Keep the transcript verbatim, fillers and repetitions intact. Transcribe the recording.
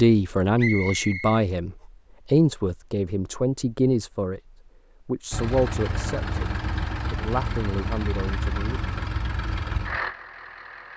D for an annual issued by him. Ainsworth gave him twenty guineas for it, which Sir Walter accepted, but laughingly handed over to the Lieutenant.